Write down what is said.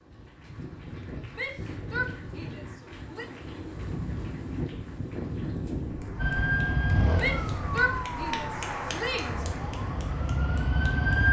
Mr. Penis Whitney. Mr. Penis, please.